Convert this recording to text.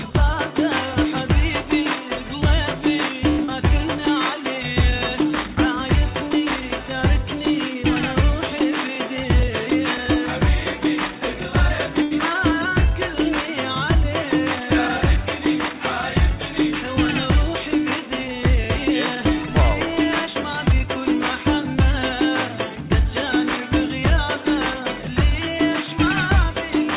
(no speech)